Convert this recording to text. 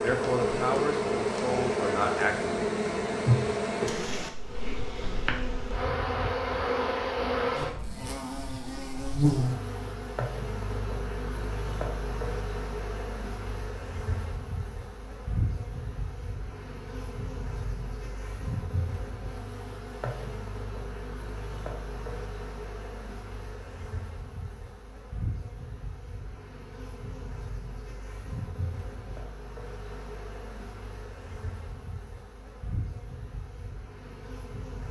Therefore, the powers of the soul are not activated.